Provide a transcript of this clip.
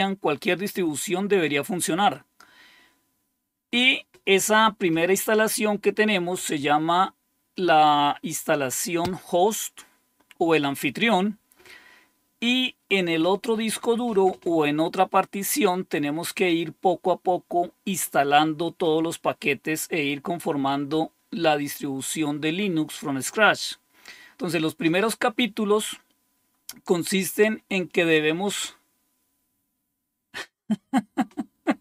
cualquier distribución debería funcionar. Y esa primera instalación que tenemos se llama la instalación host o el anfitrión. Y en el otro disco duro o en otra partición tenemos que ir poco a poco instalando todos los paquetes e ir conformando la distribución de Linux from scratch. Entonces los primeros capítulos consisten en que debemos